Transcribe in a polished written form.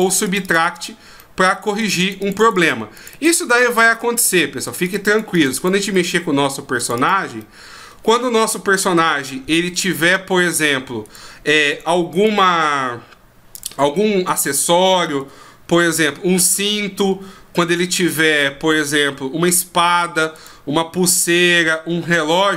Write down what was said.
ou subtract para corrigir um problema. Isso daí vai acontecer, pessoal, fiquem tranquilos. Quando a gente mexer com o nosso personagem, quando o nosso personagem ele tiver, por exemplo, algum acessório, por exemplo, um cinto, quando ele tiver, por exemplo, uma espada, uma pulseira, um relógio,